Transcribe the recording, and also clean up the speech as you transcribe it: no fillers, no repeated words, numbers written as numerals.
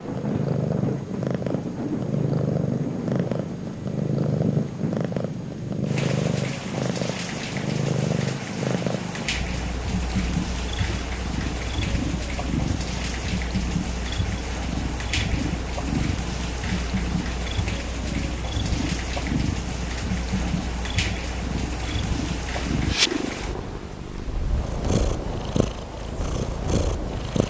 (no speech)